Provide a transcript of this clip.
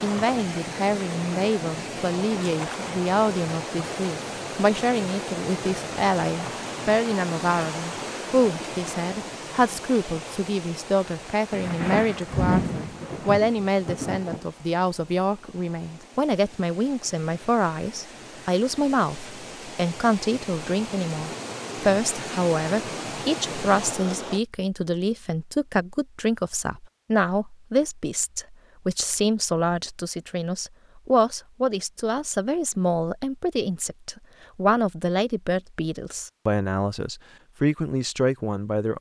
invented having endeavored to alleviate the odium of this grief by sharing it with his ally, Ferdinand of Aragon, who, he said, had scrupled to give his daughter Catherine in marriage to Arthur, while any male descendant of the House of York remained. When I get my wings and my 4 eyes, I lose my mouth, and can't eat or drink any more. First, however, each thrust his beak into the leaf and took a good drink of sap. Now, this beast, which seemed so large to Citrinus, was what is to us a very small and pretty insect, one of the ladybird beetles. By analysis, frequently strike one by their